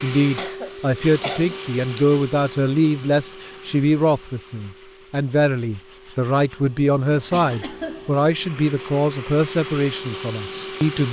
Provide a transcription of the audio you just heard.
Indeed, I fear to take thee and go without her leave, lest she be wroth with me. And verily, the right would be on her side, for I should be the cause of her separation from us. To